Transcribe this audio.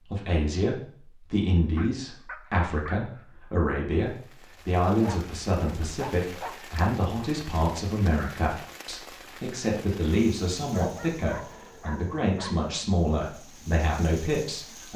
of Asia, the Indies, Africa, Arabia, the islands of the Southern Pacific, and the hottest parts of America, except that the leaves are somewhat thicker and the grapes much smaller. They have no pips